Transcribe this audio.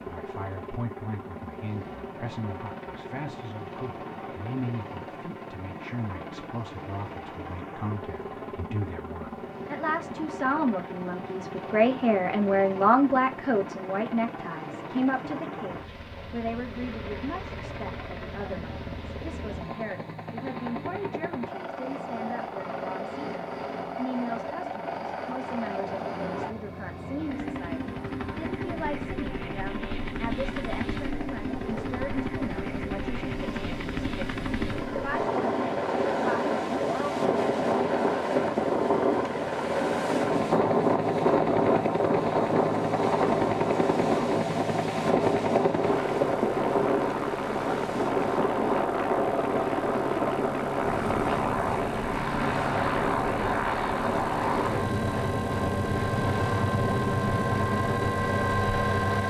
I fired point blank with my hand, pressing the button as fast as I could, and aiming at my feet to make sure my explosive rockets would make contact and do their work. At last 2 solemn-looking monkeys with gray hair and wearing long black coats and white neckties came up to the cage, where they were greeted with much respect by the other monkeys. This was imperative, because the imported German trees didn't stand up during the long season, and Emil's customers, mostly members of the Luderkant Singing Society, didn't feel like singing without add this to the extra lemon and stir it into the milk as much as you could stand in this kitchen.